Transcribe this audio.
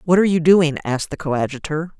"What are you doing?" asked the coadjutor.